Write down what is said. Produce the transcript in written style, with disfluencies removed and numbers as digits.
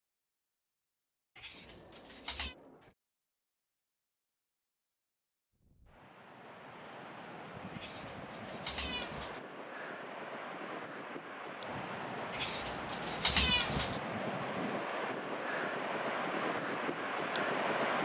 (no speech)